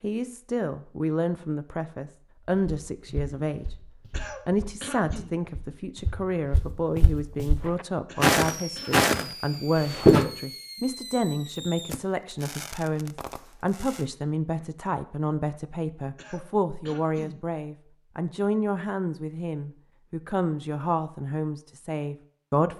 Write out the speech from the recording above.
He is still, we learn from the preface, under 6 years of age. And it is sad to think of the future career of a boy who is being brought up on bad history and worse poetry. Mr. Denning should make a selection of his poems and publish them in better type and on better paper. Pour forth your warriors brave, and join your hands with him who comes your hearth and homes to save. God